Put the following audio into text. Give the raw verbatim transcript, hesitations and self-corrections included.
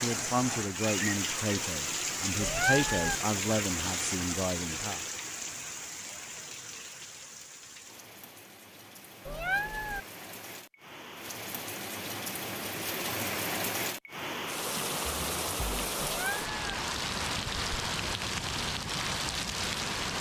He had planted a great many potatoes, and his potatoes, as Levin had seen driving past.